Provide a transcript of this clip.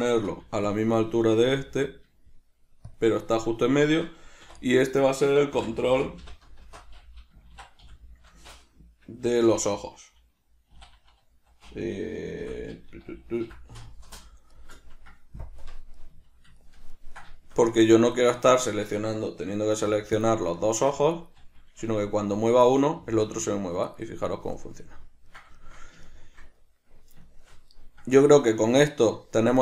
ponerlo a la misma altura de este, pero está justo en medio, y este va a ser el control de los ojos. Porque yo no quiero estar seleccionando, teniendo que seleccionar los dos ojos, sino que cuando mueva uno, el otro se mueva, y fijaros cómo funciona. Yo creo que con esto tenemos